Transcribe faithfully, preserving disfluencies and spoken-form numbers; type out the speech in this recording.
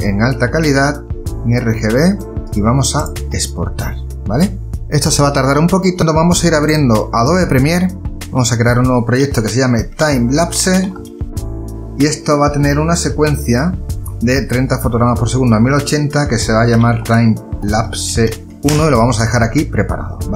en alta calidad, en R G B, y vamos a exportar, ¿vale? Esto se va a tardar un poquito. Vamos a ir abriendo Adobe Premiere. Vamos a crear un nuevo proyecto que se llame Time Lapse. Y esto va a tener una secuencia de treinta fotogramas por segundo a mil ochenta que se va a llamar Time Lapse uno y lo vamos a dejar aquí preparado, ¿vale?